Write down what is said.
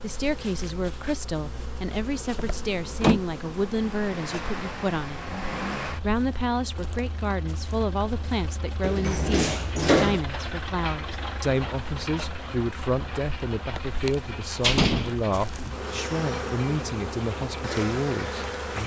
The staircases were of crystal, and every separate stair sang like a woodland bird as you put your foot on it. Round the palace were great gardens full of all the plants that grow in the sea, and diamonds for flowers. Dame officers who would front death on the battlefield with the song and the laugh shrank from meeting it in the hospital wards.